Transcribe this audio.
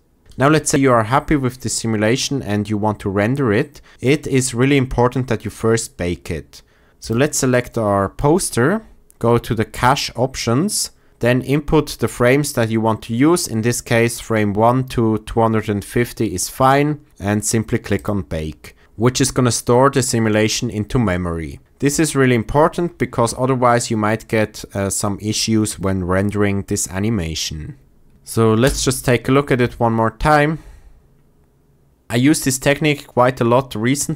Now let's say you are happy with the simulation and you want to render it. It is really important that you first bake it. So let's select our poster, go to the cache options, then input the frames that you want to use. In this case, frame 1 to 250 is fine, and simply click on bake, which is going to store the simulation into memory. This is really important because otherwise you might get some issues when rendering this animation. So let's just take a look at it one more time. I use this technique quite a lot recently.